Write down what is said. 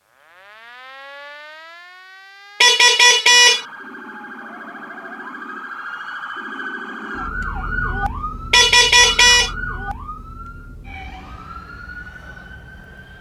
(no speech)